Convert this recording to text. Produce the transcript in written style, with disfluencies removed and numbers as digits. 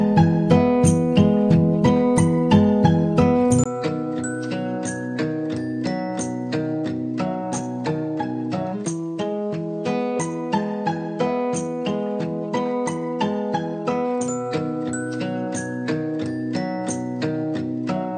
(no speech)